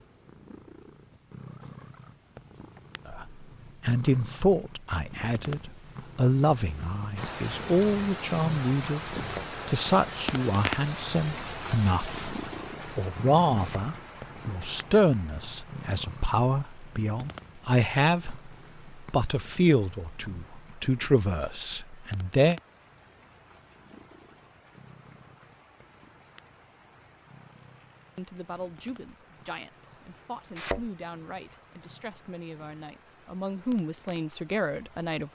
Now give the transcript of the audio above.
And in thought I added, a loving eye is all the charm needed, to such you are handsome enough, or rather your sternness has a power beyond. I have but a field or two to traverse, and there into the battle Jubin's giant, and fought and slew downright, and distressed many of our knights, among whom was slain Sir Gerard, a knight of